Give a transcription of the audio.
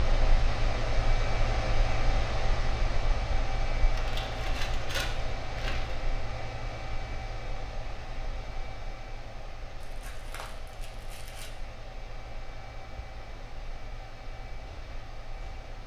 (no speech)